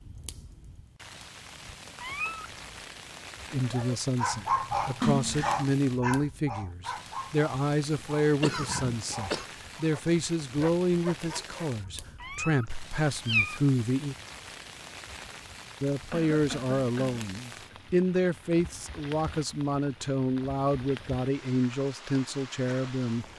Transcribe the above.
Into the sunset. Across it, many lonely figures, their eyes aflare with the sunset, their faces glowing with its colors, tramp past me through the players are alone. In their faith's raucous monotone, loud with gaudy angels, tinsel cherubim,